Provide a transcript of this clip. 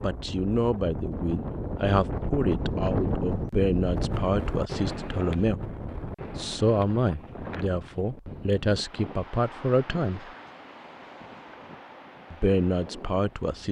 But you know, by the way, I have put it out of Bernard's power to assist Ptolemy. So am I. Therefore, let us keep apart for a time. Bernard's power to assist